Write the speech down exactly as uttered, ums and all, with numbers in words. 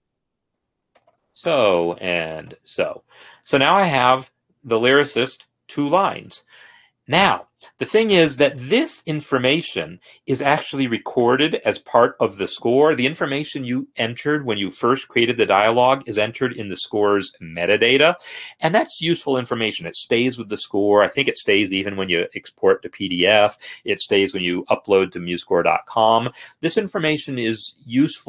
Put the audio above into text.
So, and so. So now I have the lyricist two lines. Now, the thing is that this information is actually recorded as part of the score. The information you entered when you first created the dialogue is entered in the score's metadata, and that's useful information. It stays with the score. I think it stays even when you export to P D F. It stays when you upload to MuseScore dot com. This information is useful